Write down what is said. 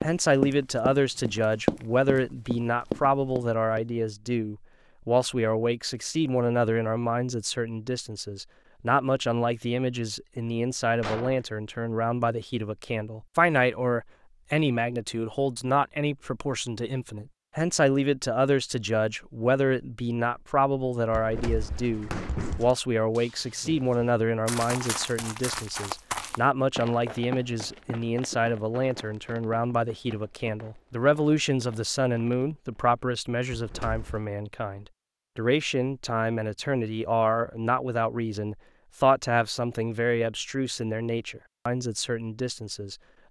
Hence I leave it to others to judge, whether it be not probable that our ideas do, whilst we are awake, succeed one another in our minds at certain distances, not much unlike the images in the inside of a lantern turned round by the heat of a candle. Finite, or any magnitude, holds not any proportion to infinite. Hence I leave it to others to judge, whether it be not probable that our ideas do, whilst we are awake, succeed one another in our minds at certain distances, not much unlike the images in the inside of a lantern turned round by the heat of a candle. The revolutions of the sun and moon, the properest measures of time for mankind. Duration, time, and eternity are, not without reason, thought to have something very abstruse in their nature. Minds at certain distances,